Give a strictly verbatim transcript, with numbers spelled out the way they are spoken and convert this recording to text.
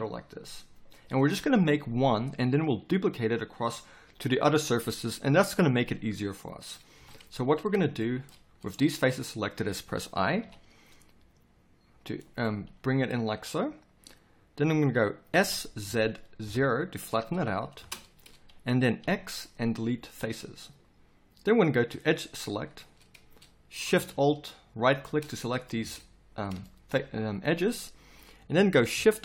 like this. And we're just going to make one, and then we'll duplicate it across to the other surfaces, and that's going to make it easier for us. So what we're going to do with these faces selected is press I to um, bring it in like so. Then I'm going to go S Z zero to flatten it out, and then X and delete faces. Then we're going to go to Edge Select, Shift Alt, right click to select these um, um, edges, and then go Shift